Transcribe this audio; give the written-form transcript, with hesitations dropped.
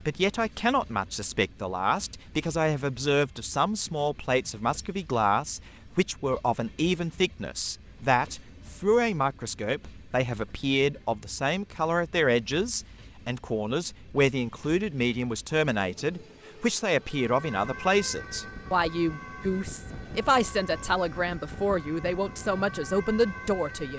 but yet I cannot much suspect the last, because I have observed some small plates of Muscovy glass, which were of an even thickness, that, through a microscope, they have appeared of the same colour at their edges and corners where the included medium was terminated, which they appeared of in other places. Why, you goose, if I send a telegram before you, they won't so much as open the door to you.